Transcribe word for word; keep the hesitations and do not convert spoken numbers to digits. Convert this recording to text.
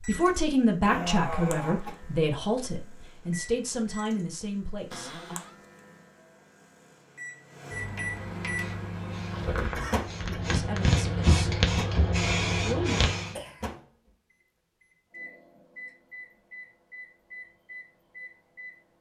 Before taking the backtrack, however, they had halted and stayed some time in the same place. There's evidence of this.